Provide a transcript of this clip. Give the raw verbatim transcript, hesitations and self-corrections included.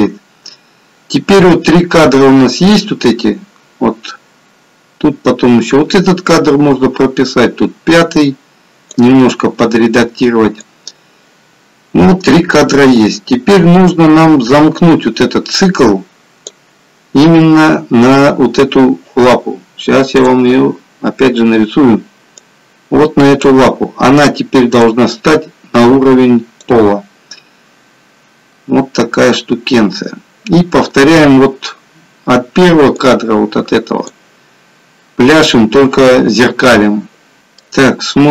Теперь вот три кадра у нас есть, вот эти. Вот. Тут потом еще вот этот кадр можно прописать. Тут пятый. Немножко подредактировать. Ну, три кадра есть. Теперь нужно нам замкнуть вот этот цикл именно на вот эту лапу. Сейчас я вам ее опять же нарисую. Вот на эту лапу. Она теперь должна стать на уровень пола. Вот такая штукенция. И повторяем вот от первого кадра, вот от этого. Пляшем, только зеркалем. Так, смотрим.